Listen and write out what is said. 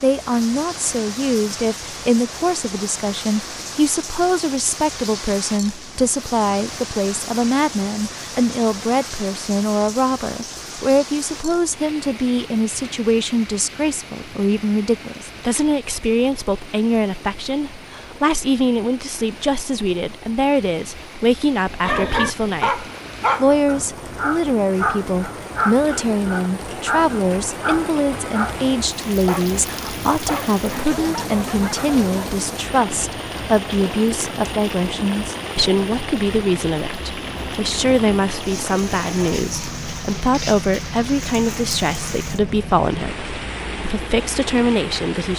They are not so used if, in the course of a discussion, you suppose a respectable person to supply the place of a madman, an ill-bred person, or a robber, where if you suppose him to be in a situation disgraceful or even ridiculous. Doesn't it experience both anger and affection? Last evening it went to sleep just as we did, and there it is, waking up after a peaceful night. Lawyers, literary people, military men, travelers, invalids, and aged ladies ought to have a prudent and continual distrust of the abuse of digressions. What could be the reason of it? For sure there must be some bad news, and thought over every kind of distress that could have befallen him, with a fixed determination that he